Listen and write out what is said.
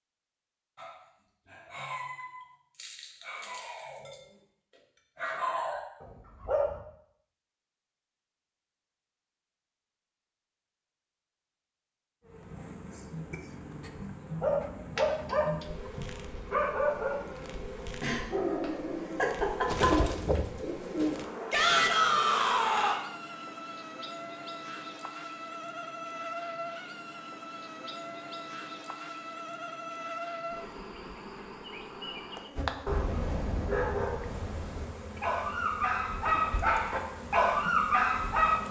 (no speech)